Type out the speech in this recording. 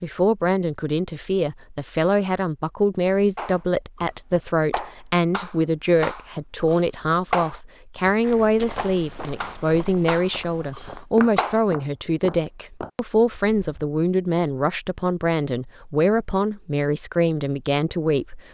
Before Brandon could interfere, the fellow had unbuckled Mary's doublet at the throat, and, with a jerk, had torn it half off, carrying away the sleeve and exposing Mary's shoulder, almost throwing her to the deck. 4 friends of the wounded man rushed upon Brandon, whereupon Mary screamed and began to weep,